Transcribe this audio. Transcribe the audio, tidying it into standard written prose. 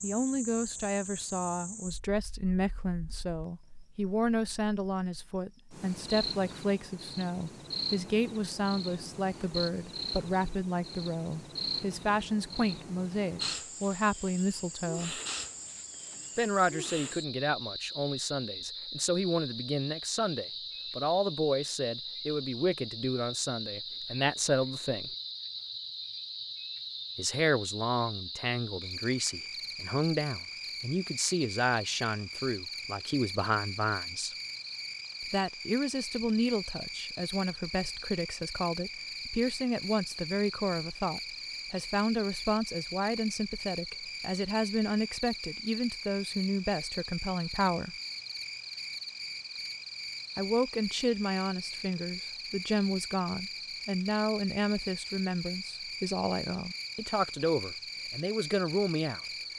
The only ghost I ever saw was dressed in Mechlin so. He wore no sandal on his foot, and stepped like flakes of snow. His gait was soundless like the bird, but rapid like the roe. His fashions quaint, mosaic, or haply mistletoe. Ben Rogers said he couldn't get out much, only Sundays, and so he wanted to begin next Sunday. But all the boys said it would be wicked to do it on Sunday, and that settled the thing. His hair was long and tangled and greasy, and hung down, and you could see his eyes shining through like he was behind vines. That irresistible needle touch, as one of her best critics has called it, piercing at once the very core of a thought, has found a response as wide and sympathetic as it has been unexpected even to those who knew best her compelling power. I woke and chid my honest fingers. The gem was gone, and now an amethyst remembrance is all I owe. They talked it over, and they was gonna rule me out,